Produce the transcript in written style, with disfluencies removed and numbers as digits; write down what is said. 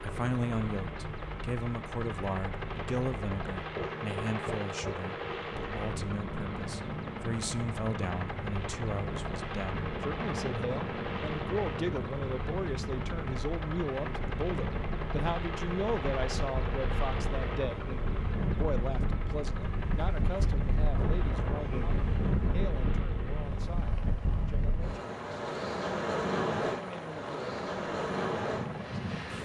I finally unyoked, gave him a quart of lard, a gill of vinegar, and a handful of sugar, but all to no purpose, for he soon fell down, and in 2 hours was dead. Certainly, said Hale, and the girl giggled when he laboriously turned his old mule up to the boulder. But how did you know that I saw the red fox that day? The boy laughed unpleasantly, not accustomed to have ladies ride behind him. Hale and Turner were on the side. General Mitchell